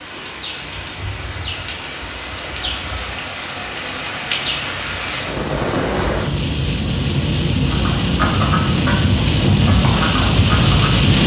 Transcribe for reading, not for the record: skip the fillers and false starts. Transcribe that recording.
(no speech)